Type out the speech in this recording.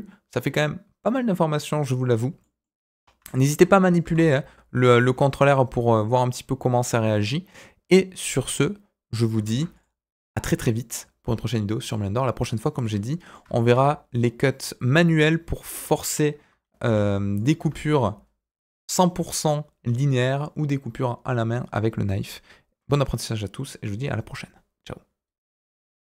Ça fait quand même pas mal d'informations, je vous l'avoue. N'hésitez pas à manipuler le contrôleur pour voir un petit peu comment ça réagit. Et sur ce, je vous dis à très vite pour une prochaine vidéo sur Blender. La prochaine fois, comme j'ai dit, on verra les cuts manuels pour forcer des coupures 100% linéaires ou des coupures à la main avec le knife. Bon apprentissage à tous et je vous dis à la prochaine.